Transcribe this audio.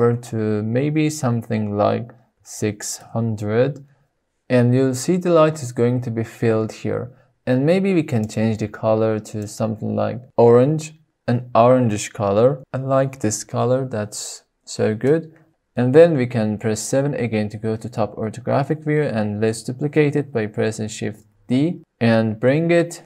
to maybe something like 600, and you'll see the light is going to be filled here. And maybe we can change the color to something like orange, an orangish color. I like this color, that's so good. And then we can press 7 again to go to top orthographic view, and let's duplicate it by pressing Shift D and bring it